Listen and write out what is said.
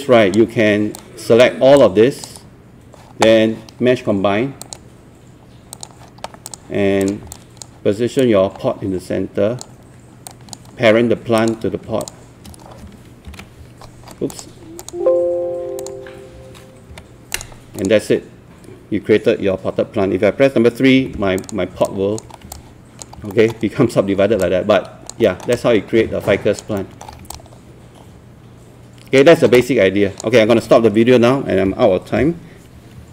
right, you can select all of this, then mesh combine, and position your pot in the center, parent the plant to the pot. Oops. And that's it. You created your potted plant. If I press number 3, my pot will become subdivided like that. But yeah, that's how you create a ficus plant. Okay, that's the basic idea. Okay, I'm going to stop the video now and I'm out of time.